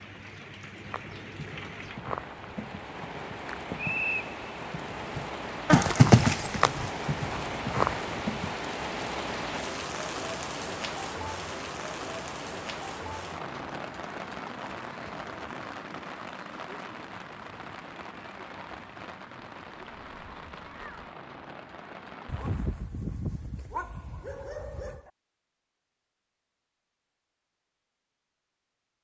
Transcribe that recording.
(no speech)